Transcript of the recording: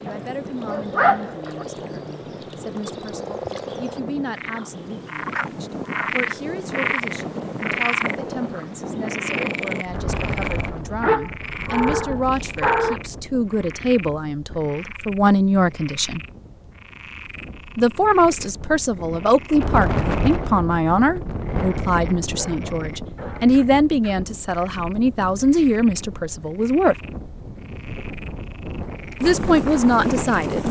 I'd better come home and dine with me, Mr. Kirby, said Mr. Percival, if you be not absolutely engaged. For here is your physician, who tells me that temperance is necessary for a man just recovered from drowning, and Mr. Rochford keeps too good a table, I am told, for one in your condition. The foremost is Percival of Oakley Park, I think, upon my honor, replied Mr. St. George, and he then began to settle how many thousands a year Mr. Percival was worth. This point was not decided,